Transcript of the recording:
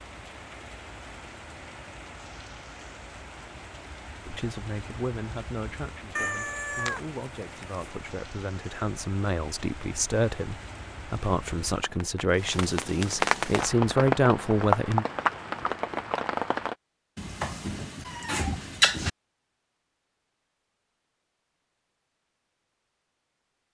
Pictures of naked women had no attraction for him, while all objects of art which represented handsome males deeply stirred him. Apart from such considerations as these, it seems very doubtful whether